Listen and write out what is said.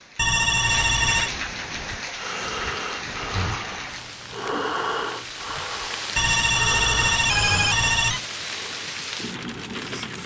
(no speech)